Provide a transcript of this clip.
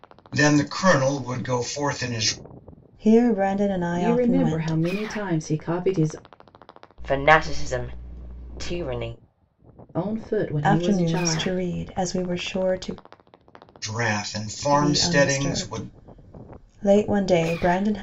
Then the colonel would go forth in his... Here Brandon and I often went. You remember how many times he copied his... fanaticism, tyranny... on foot when he was a child. To read, as we were sure to... Giraffe and farmsteadings would... Late one day, Brandon